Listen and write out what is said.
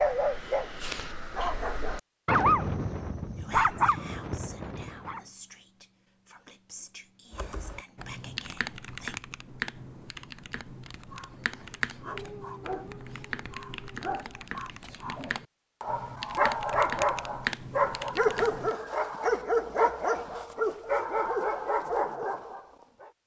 You have the house and down the street, from lips to ears and back again.